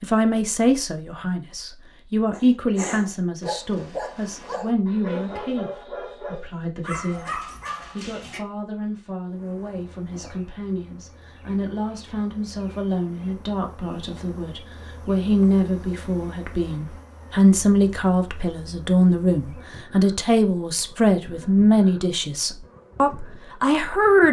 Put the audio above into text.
If I may say so, your highness, you are equally handsome as a stork as when you were a king, replied the vizier. He got farther and farther away from his companions, and at last found himself alone in a dark part of the wood, where he never before had been. Handsomely carved pillars adorned the room, and a table was spread with many dishes. "I heard